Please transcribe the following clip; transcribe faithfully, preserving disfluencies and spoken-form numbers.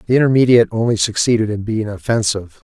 The intermediate only succeeded in being offensive.